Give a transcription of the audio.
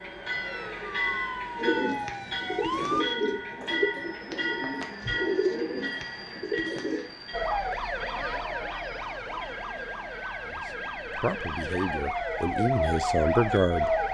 Proper behavior and even his somber garb